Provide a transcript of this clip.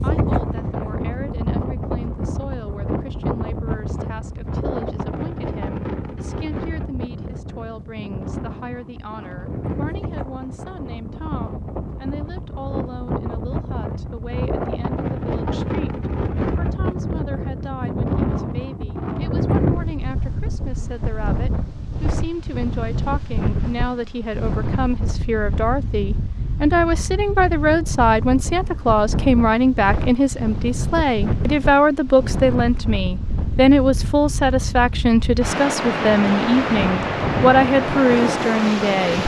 I hold that the more arid and unreclaimed the soil where the Christian laborer's task of tillage is appointed him, the scantier the meed his toil brings, the higher the honor. Barney had one son named Tom, and they lived all alone in a little hut away at the end of the village street, for Tom's mother had died when he was a baby. It was one morning after Christmas, said the rabbit, who seemed to enjoy talking now that he had overcome his fear of Dorothy, and I was sitting by the roadside when Santa Claus came riding back in his empty sleigh. I devoured the books they lent me. Then it was full satisfaction to discuss with them in the evening what I had perused during the day.